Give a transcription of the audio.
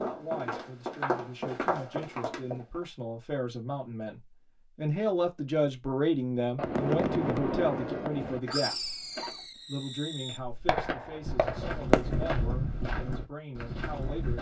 not wise for the stranger to show too much interest in the personal affairs of mountain men, and Hale left the judge berating them and went to the hotel to get ready for the gap, little dreaming how fixed the faces of some of those men were in his brain and how later